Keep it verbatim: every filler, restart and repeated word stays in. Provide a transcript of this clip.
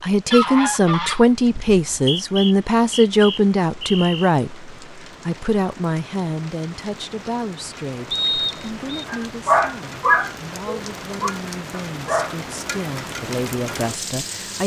I had taken some twenty paces when the passage opened out to my right. I put out my hand and touched a balustrade, and then it made a sound, and all the blood in my veins stood still. Lady Augusta, I